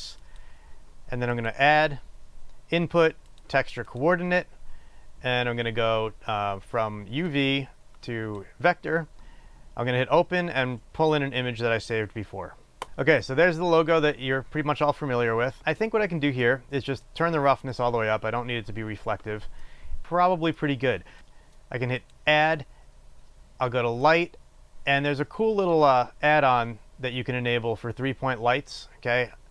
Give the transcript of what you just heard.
And then I'm going to add input texture coordinate, and I'm going to go from UV to vector. I'm going to hit open and pull in an image that I saved before. Okay, so there's the logo that you're pretty much all familiar with. I think what I can do here is just turn the roughness all the way up. I don't need it to be reflective. Probably pretty good. I can hit add, I'll go to light, and there's a cool little add-on that you can enable for 3-point lights. Okay,